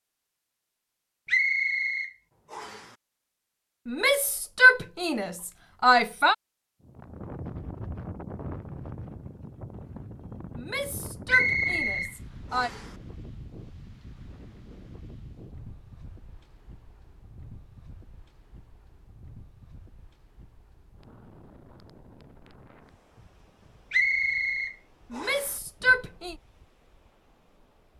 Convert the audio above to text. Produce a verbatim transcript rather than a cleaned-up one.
Mister Penis, I found... Mister Penis, I... Mister Penis...